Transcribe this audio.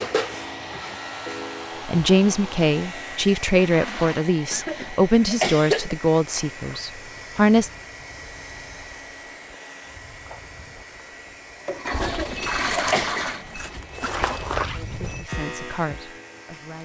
And James Mackay, chief trader at Fort Ellice, opened his doors to the gold seekers. Harnessed $50 a cart.